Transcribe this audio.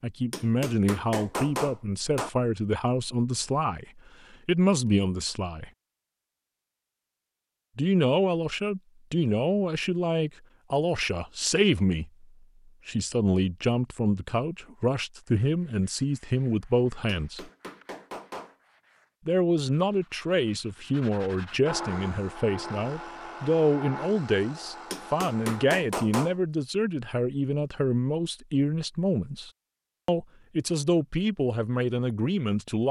I keep imagining how I'll creep up and set fire to the house on the sly. It must be on the sly. Do you know, Alosha? Do you know I should like... Alosha, save me! She suddenly jumped from the couch, rushed to him and seized him with both hands. There was not a trace of humor or jesting in her face now, though in old days, fun and gaiety never deserted her even at her most earnest moments. Now, it's as though people have made an agreement to